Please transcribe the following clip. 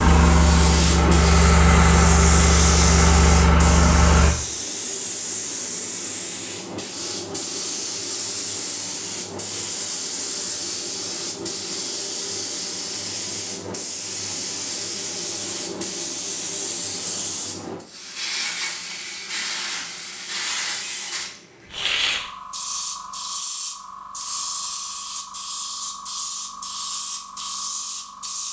(no speech)